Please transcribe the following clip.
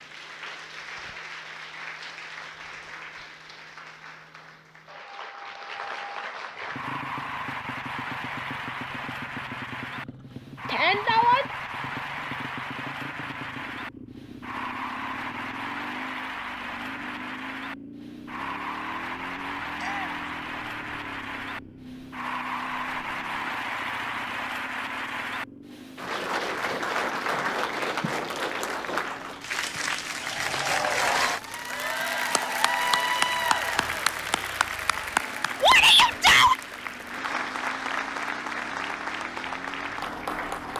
10,000?